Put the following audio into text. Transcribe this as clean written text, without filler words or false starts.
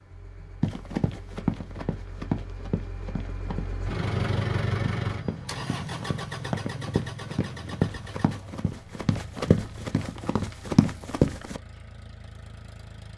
(no speech)